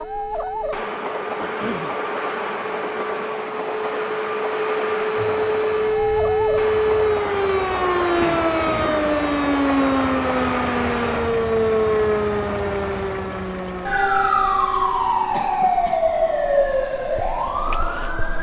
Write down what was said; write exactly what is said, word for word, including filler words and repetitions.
(no speech)